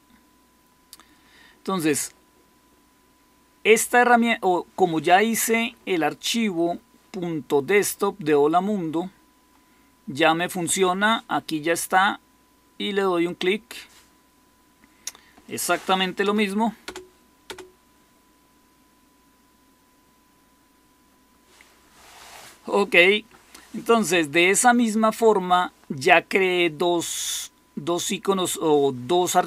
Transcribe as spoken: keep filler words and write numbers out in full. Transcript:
Entonces, esta herramienta, o como ya hice el archivo .desktop de Hola Mundo, ya me funciona, aquí ya está, y le doy un clic, exactamente lo mismo. Ok, entonces de esa misma forma ya creé dos, dos iconos o dos,